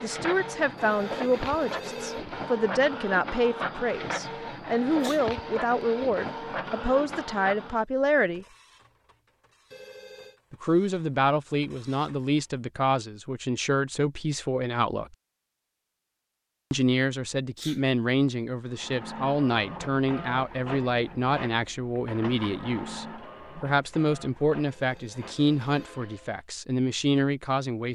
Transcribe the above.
The Stuarts have found few apologists, for the dead cannot pay for praise, and who will, without reward, oppose the tide of popularity? The cruise of the battle fleet was not the least of the causes which ensured so peaceful an outlook. Engineers are said to keep men ranging over the ships all night, turning out every light not in actual and immediate use. Perhaps the most important effect is the keen hunt for defects in the machinery causing waste.